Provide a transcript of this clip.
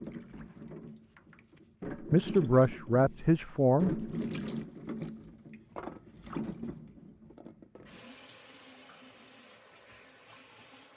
Mr. Brush wrapped his form